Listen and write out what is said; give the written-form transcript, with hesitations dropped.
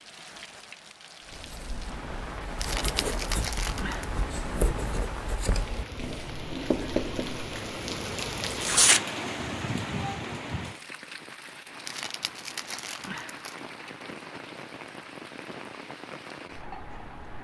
(no speech)